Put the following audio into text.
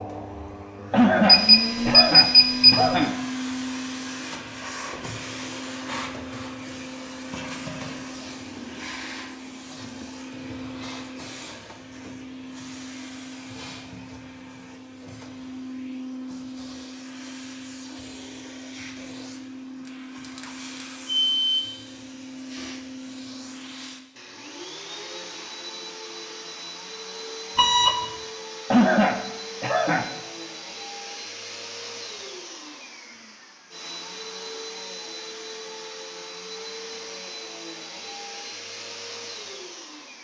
(no speech)